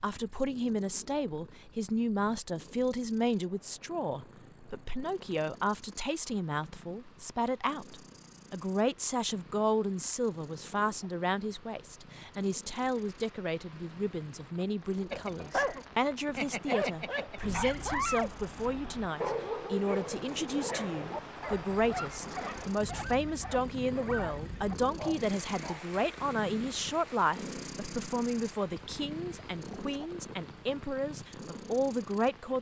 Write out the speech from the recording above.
After putting him in a stable, his new master filled his manger with straw, but Pinocchio, after tasting a mouthful, spat it out. A great sash of gold and silver was fastened around his waist, and his tail was decorated with ribbons of many brilliant colours. The manager of this theatre presents himself before you tonight in order to introduce to you the greatest, the most famous donkey in the world, a donkey that has had the great honour in his short life of performing before the kings and queens and emperors of all the great courts